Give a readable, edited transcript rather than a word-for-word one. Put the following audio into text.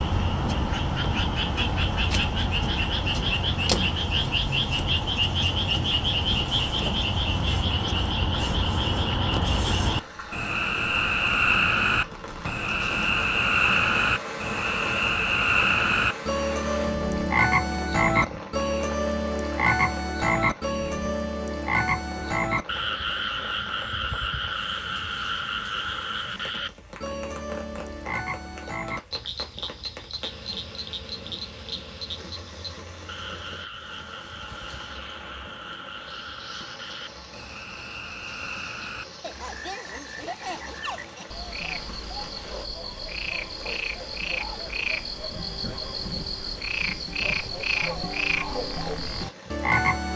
(no speech)